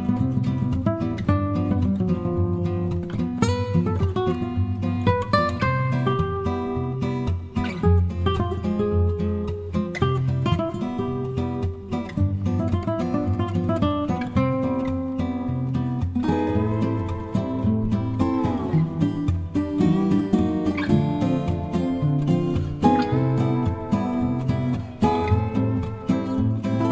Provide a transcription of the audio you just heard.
(no speech)